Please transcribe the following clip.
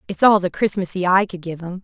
It's all the Christmassy I could give him.